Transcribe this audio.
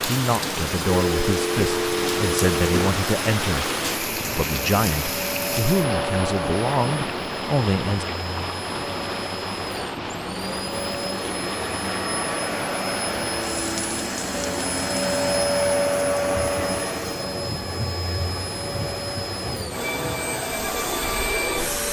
He knocked at the door with his fist and said that he wanted to enter. But the giant, to whom the castle belonged, only answered,